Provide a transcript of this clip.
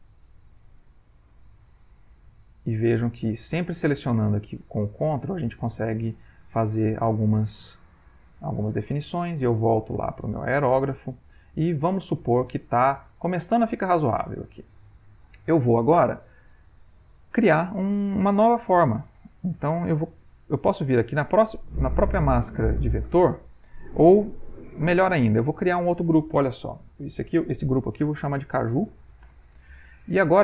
E vejam que sempre selecionando aqui com o Ctrl, a gente consegue fazer algumas definições. E eu volto lá para o meu aerógrafo. E vamos supor que está começando a ficar razoável aqui. Eu vou agora criar uma nova forma. Então eu posso vir aqui na própria máscara de vetor, ou melhor ainda, eu vou criar um outro grupo. Olha só, esse grupo aqui eu vou chamar de Caju. E agora